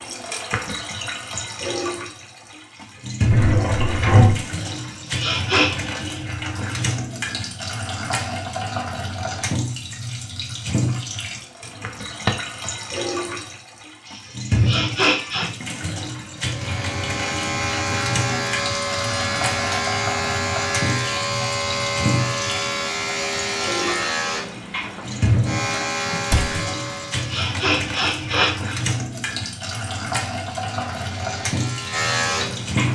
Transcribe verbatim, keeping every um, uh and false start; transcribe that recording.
(no speech)